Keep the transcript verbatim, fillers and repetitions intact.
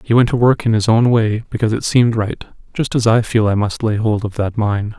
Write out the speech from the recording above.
He went to work in his own way because it seemed right, just as I feel I must lay hold of that mine.